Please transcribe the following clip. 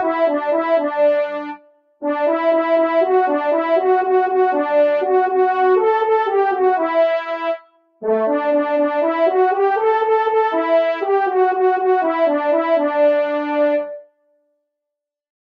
(no speech)